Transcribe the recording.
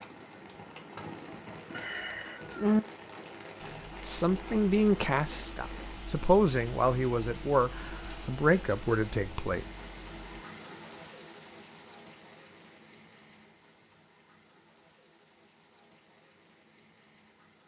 Something being cast up. Supposing, while he was at work, a breakup were to take place.